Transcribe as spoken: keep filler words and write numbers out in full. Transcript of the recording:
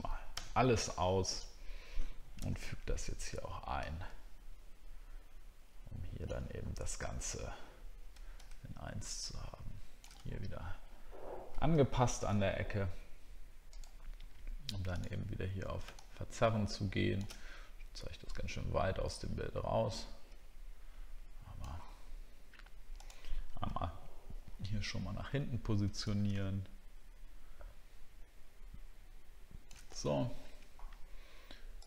mal alles aus und füge das jetzt hier auch ein, um hier dann eben das Ganze in eins zu haben. Hier wieder angepasst an der Ecke, um dann eben wieder hier auf Verzerren zu gehen. Ich zeige das ganz schön weit aus dem Bild raus, aber einmal hier schon mal nach hinten positionieren. So,